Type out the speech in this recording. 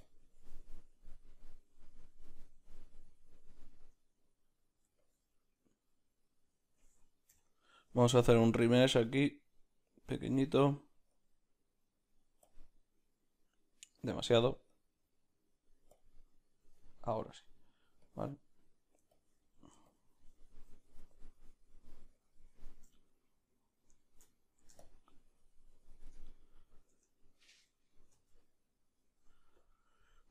Vamos a hacer un remesh aquí, pequeñito. Demasiado. Ahora sí. Vale.